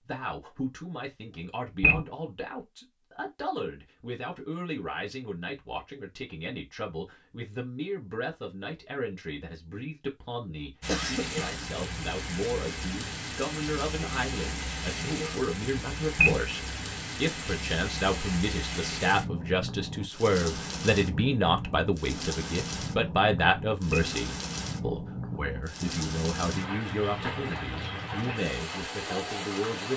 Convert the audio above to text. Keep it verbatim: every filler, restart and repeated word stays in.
Thou, who to my thinking art beyond all doubt a dullard, without early rising or night watching, or taking any trouble with the mere breath of knight errantry that is breathed upon thee, seeing thyself without more ado governor of an island, as though it were a mere matter of course. If perchance thou permittest the staff of justice to swerve, let it be not by the weight of a gift, but by that of mercy, where, if you know how to use your opportunities, you may, with the help of the world's